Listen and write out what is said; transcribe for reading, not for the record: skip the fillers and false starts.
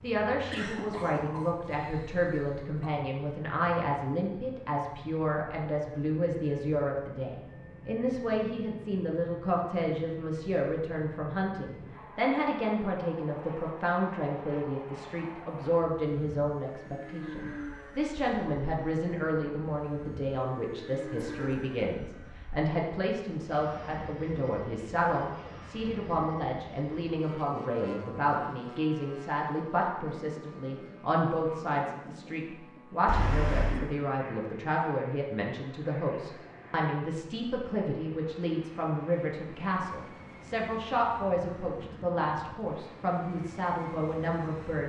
The other she who was writing looked at her turbulent companion with an eye as limpid, as pure, and as blue as the azure of the day. In this way he had seen the little cortege of Monsieur return from hunting, then had again partaken of the profound tranquillity of the street, absorbed in his own expectation. This gentleman had risen early the morning of the day on which this history begins, and had placed himself at the window of his salon, seated upon the ledge and leaning upon the rail of the balcony, gazing sadly but persistently on both sides of the street, watching her ready for the arrival of the traveller he had mentioned to the host. Climbing the steep acclivity which leads from the river to the castle, several shop boys approached the last horse, from whose saddle bow a number of birds